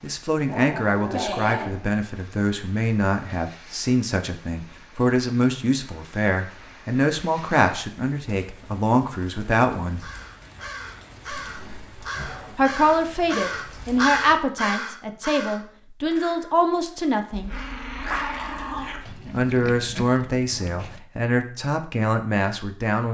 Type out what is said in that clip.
This floating anchor I will describe for the benefit of those who may not have seen such a thing, for it is a most useful affair, and no small craft should undertake a long cruise without one. Her colour faded, and her appetite at table dwindled almost to nothing. Under a storm they sailed, and her topgallant masts were down